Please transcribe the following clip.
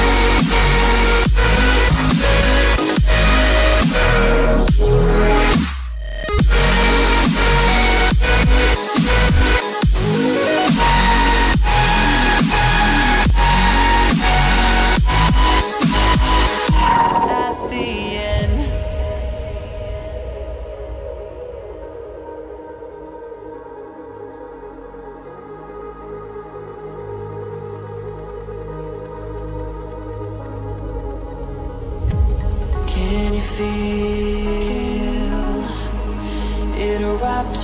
Can you feel it erupt